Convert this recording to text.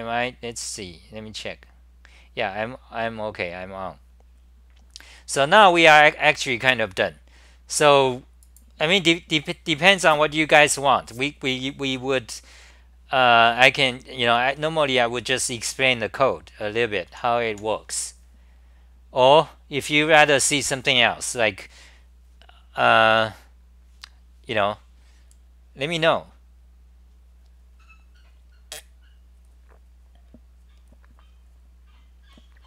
Am I? Let's see. Let me check. Yeah, I'm okay. I'm on. So now we are actually kind of done. So I mean, depends on what you guys want. We would I can, you know, normally I would just explain the code a little bit how it works. Or if you rather see something else, like you know, let me know.